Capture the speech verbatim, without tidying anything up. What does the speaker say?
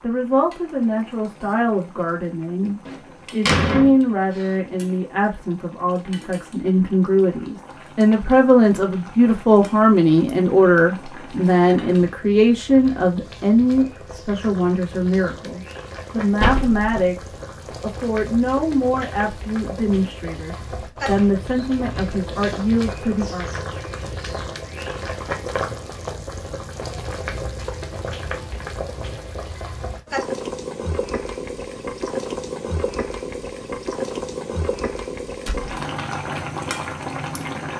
The result of a natural style of gardening is seen rather in the absence of all defects and incongruities, in the prevalence of a beautiful harmony and order, than in the creation of any special wonders or miracles. The mathematics afford no more absolute demonstrator than the sentiment of his art yields to the artist.